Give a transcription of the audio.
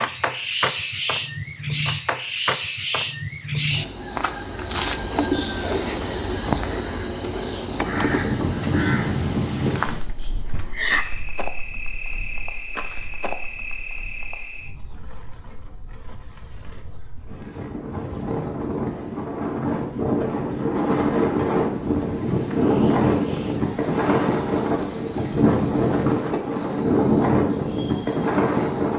(no speech)